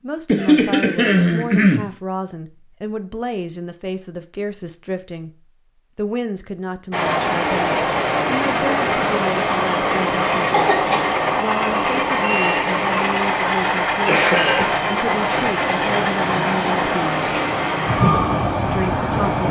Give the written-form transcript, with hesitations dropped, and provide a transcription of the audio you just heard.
Most of my firewood was more than half rosin, and would blaze in the face of the fiercest drifting. The winds could not demolish my bed, and my bread had remained to last indefinitely, while in the case of need I had the means of making sausage, and could retreat and hide my room when I pleased. Drink coffee